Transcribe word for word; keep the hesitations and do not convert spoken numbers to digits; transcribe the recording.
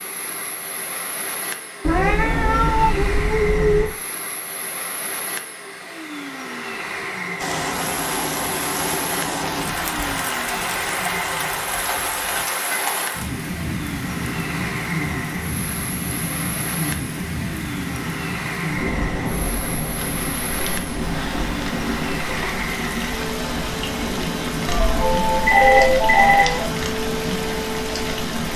(no speech)